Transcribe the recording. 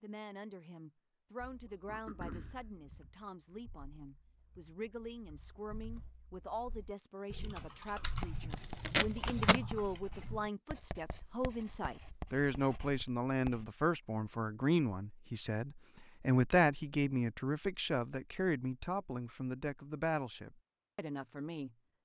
The man under him, thrown to the ground by the suddenness of Tom's leap on him, was wriggling and squirming with all the desperation of a trapped creature when the individual with the flying footsteps hove in sight. "There is no place in the land of the firstborn for a green one," he said, and with that he gave me a terrific shove that carried me toppling from the deck of the battleship. "Quite enough for me.